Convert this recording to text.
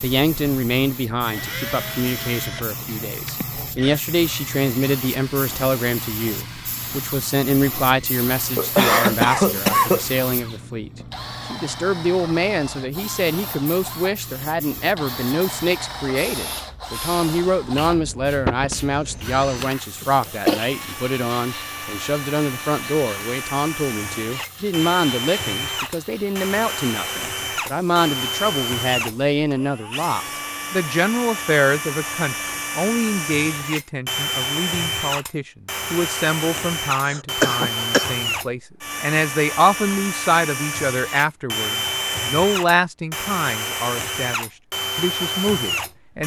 The Yankton remained behind to keep up communication for a few days. And yesterday she transmitted the Emperor's telegram to you, which was sent in reply to your message to our ambassador after the sailing of the fleet. She disturbed the old man so that he said he could most wish there hadn't ever been no snakes created. So Tom, he wrote the anonymous letter, and I smouched the yellow wench's frock that night and put it on and shoved it under the front door the way Tom told me to. He didn't mind the licking because they didn't amount to nothing, but I minded the trouble we had to lay in another lot. The general affairs of a country only engage the attention of leading politicians who assemble from time to time in the same places, and as they often lose sight of each other afterwards, no lasting ties are established. Vicious motives